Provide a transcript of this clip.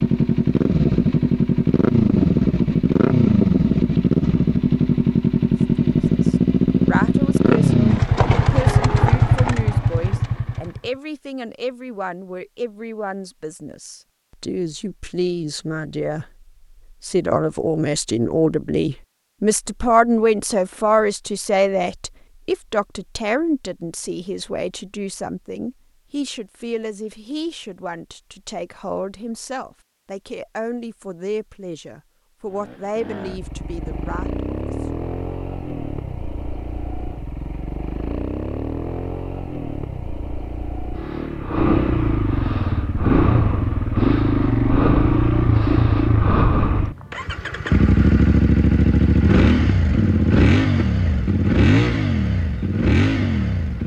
Rata was cursing food for Newsboys, and everything and everyone were everyone's business. "Do as you please, my dear," said Olive almost inaudibly. Mr. Pardon went so far as to say that if Dr. Tarrant didn't see his way to do something, he should feel as if he should want to take hold himself. They care only for their pleasure, for what they believe to be the right course.